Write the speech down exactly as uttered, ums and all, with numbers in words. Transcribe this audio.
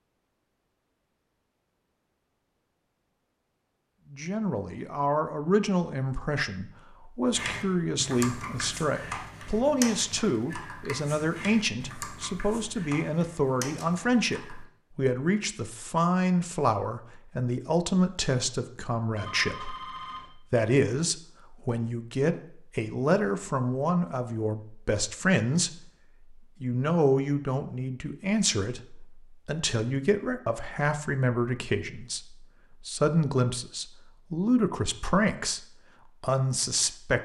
Generally, our original impression was curiously astray. Polonius, too, is another ancient supposed to be an authority on friendship. We had reached the fine flower and the ultimate test of comradeship. That is, when you get a letter from one of your best friends, you know you don't need to answer it until you get rid of half-remembered occasions, sudden glimpses, ludicrous pranks, unsuspected